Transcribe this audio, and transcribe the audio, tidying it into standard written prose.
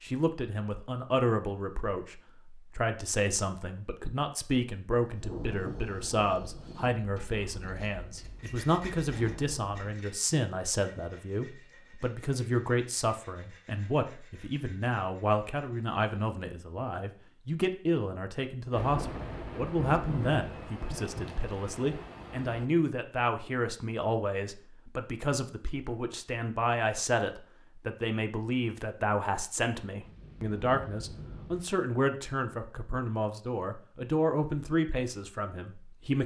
She looked at him with unutterable reproach, tried to say something, but could not speak and broke into bitter, bitter sobs, hiding her face in her hands. "It was not because of your dishonor and your sin I said that of you, but because of your great suffering. And what if even now, while Katerina Ivanovna is alive, you get ill and are taken to the hospital? What will happen then?" he persisted pitilessly. "And I knew that thou hearest me always, but because of the people which stand by I said it, that they may believe that thou hast sent me." In the darkness, uncertain where to turn from Kapernamov's door, a door opened 3 paces from him. He